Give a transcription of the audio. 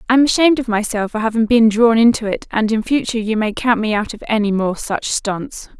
I'm ashamed of myself for having been drawn into it, and in future you may count me out of any more such stunts.